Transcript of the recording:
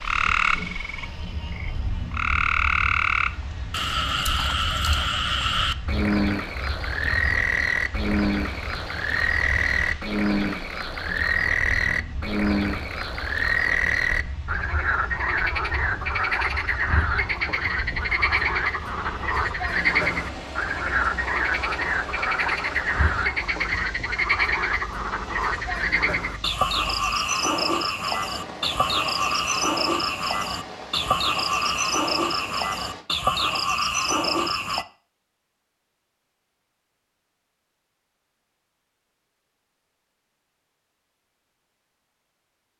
(no speech)